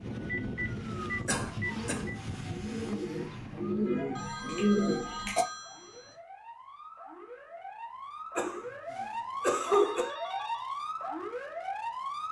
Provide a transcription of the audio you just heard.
(no speech)